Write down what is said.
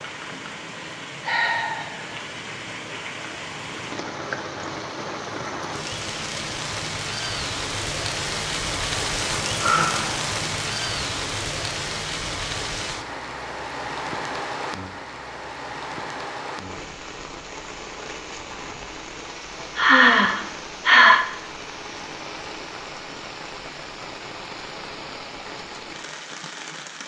(no speech)